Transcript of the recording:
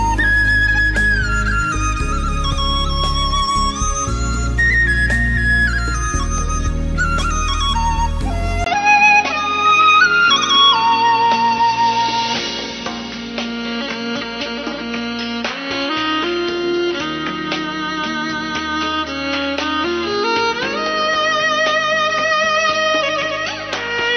(no speech)